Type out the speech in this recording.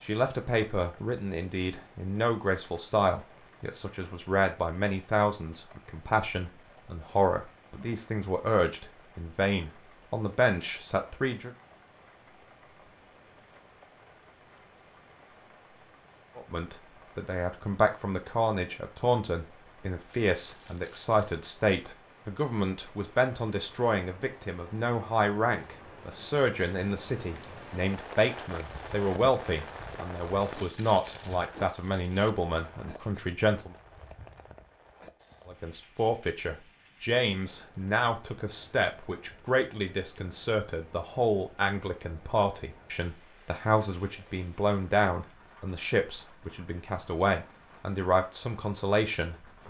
She left a paper, written, indeed, in no graceful style, yet such as was read by many thousands with compassion and horror. But these things were urged in vain. On the bench sat 3 judges. That they had come back from the carnage at Taunton in a fierce and excited state. The government was bent on destroying a victim of no high rank, a surgeon in the city named Bateman. They were wealthy, and their wealth was not, like that of many noblemen and country gentlemen, against forfeiture. James now took a step which greatly disconcerted the whole Anglican party. The houses which had been blown down, and the ships which had been cast away, and derived some consolation